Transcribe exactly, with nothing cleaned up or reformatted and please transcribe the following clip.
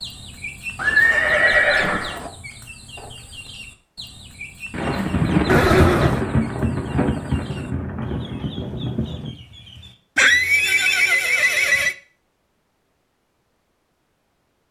(no speech)